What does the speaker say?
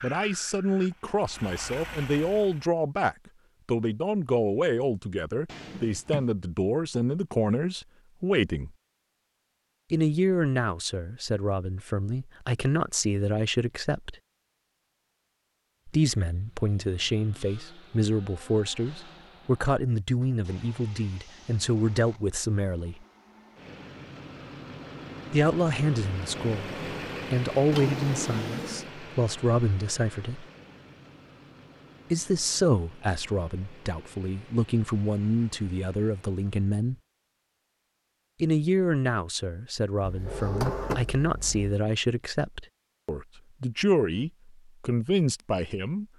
but I suddenly cross myself and they all draw back. Though they don't go away altogether, they stand at the doors and in the corners, waiting. In a year now, sir, said Robin firmly, I cannot see that I should accept. These men, pointing to the shamefaced, miserable foresters, were caught in the doing of an evil deed, and so were dealt with summarily. The outlaw handed him the scroll, and all waited in silence, whilst Robin deciphered it. Is this so? Asked Robin, doubtfully, looking from one to the other of the Lincoln men. In a year now, sir, said Robin firmly, I cannot see that I should accept. The jury, convinced by him,